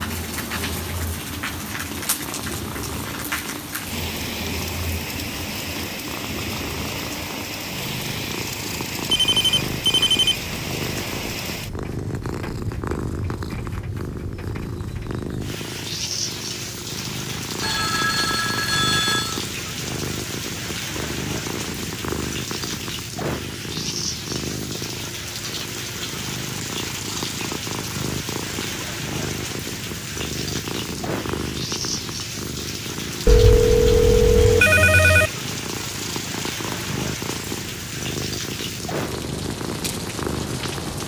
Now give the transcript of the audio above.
(no speech)